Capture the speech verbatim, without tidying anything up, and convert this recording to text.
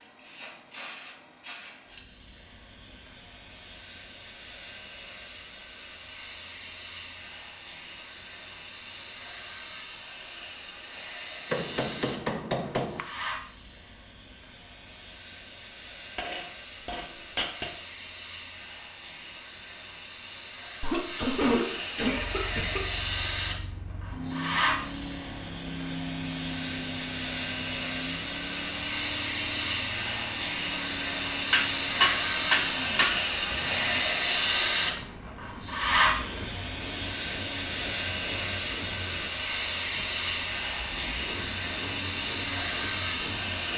(no speech)